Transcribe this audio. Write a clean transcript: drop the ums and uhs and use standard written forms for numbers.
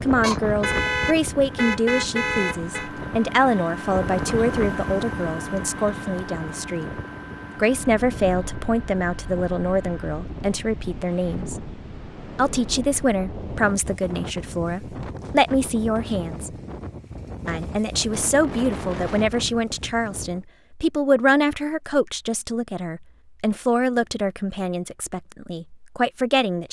Come on, girls. Grace Waite can do as she pleases. And Eleanor, followed by 2 or 3 of the older girls, went scornfully down the street. Grace never failed to point them out to the little northern girl and to repeat their names. "I'll teach you this winter," promised the good-natured Flora. "Let me see your hands." And that she was so beautiful that whenever she went to Charleston, people would run after her coach just to look at her. And Flora looked at her companions expectantly, quite forgetting that